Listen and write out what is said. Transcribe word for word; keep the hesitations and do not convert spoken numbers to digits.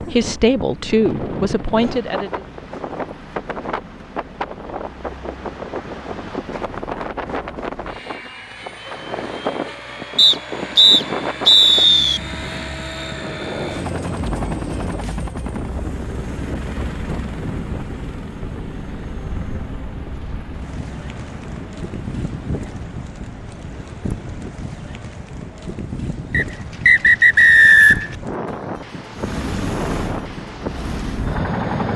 His stable, too, was appointed at a...